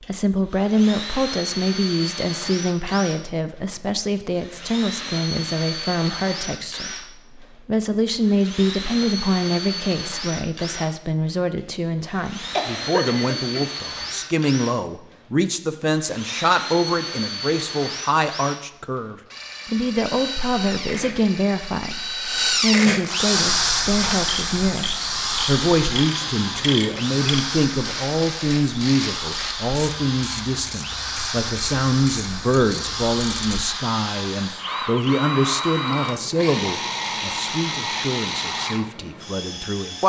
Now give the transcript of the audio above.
A simple bread and milk poultice may be used as soothing palliative, especially if the external skin is of a firm, hard texture. Resolution may be dependent upon in every case where APIS has been resorted to in time. Before them went the wolf dog, skimming low, reached the fence and shot over it in a graceful, high-arched curve. Indeed, the old proverb is again verified. When need is greatest, their help is nearest. Her voice reached him, too, and made him think of all things musical, all things distant, like the sounds of birds falling from the sky, and, though he understood not a syllable, a sweet assurance of safety flooded through him.